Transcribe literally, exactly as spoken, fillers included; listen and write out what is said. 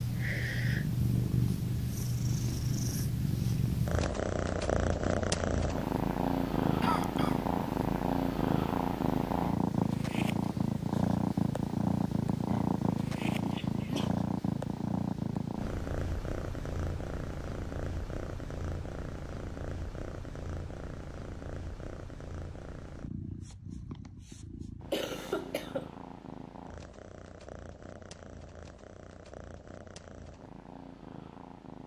(no speech)